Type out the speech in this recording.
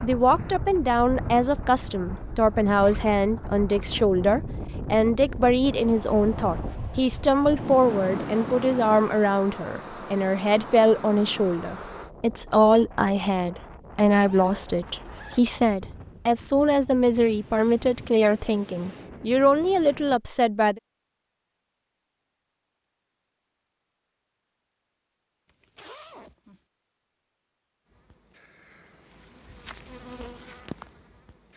They walked up and down as of custom, Torpenhow's hand on Dick's shoulder, and Dick buried in his own thoughts. He stumbled forward and put his arm around her, and her head fell on his shoulder. "It's all I had, and I've lost it," he said, as soon as the misery permitted clear thinking. "You're only a little upset by the..."